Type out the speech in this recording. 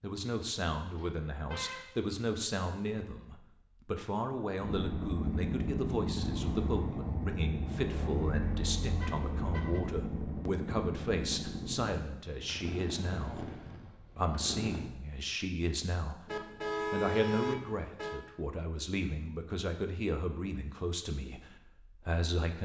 There was no sound within the house, there was no sound near them, but far away on the lagoon they could hear the voices of the boatmen ringing fitful and distinct on the calm water. With covered face, silent as she is now, unseeing as she is now, and I had no regret at what I was leaving because I could hear her breathing close to me, as I can